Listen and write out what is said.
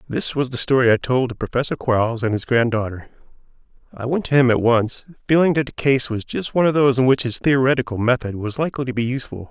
This was the story I told to Professor Quarles and his granddaughter. I went to him at once, feeling that the case was just one of those in which his theoretical method was likely to be useful.